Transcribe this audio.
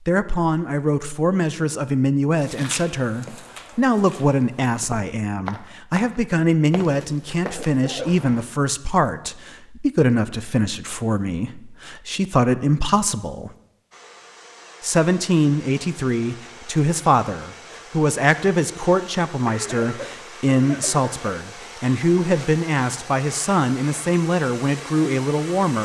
Thereupon I wrote 4 measures of a minuet and said to her, "Now look what an ass I am. I have begun a minuet and can't finish even the first part. Be good enough to finish it for me." She thought it impossible. 1783, to his father, who was active as court chapelmeister in Salzburg, and who had been asked by his son in the same letter when it grew a little warmer